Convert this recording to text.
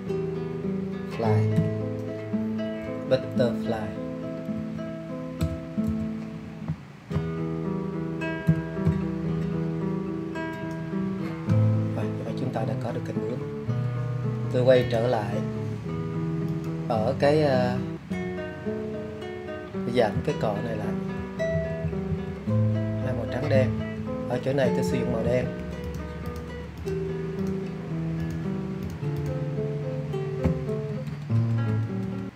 fly, butterfly. Và chúng ta đã có được kích thước. Tôi quay trở lại ở cái giảm cái cọ này lại, hai màu trắng đen. Ở chỗ này tôi sử dụng màu đen.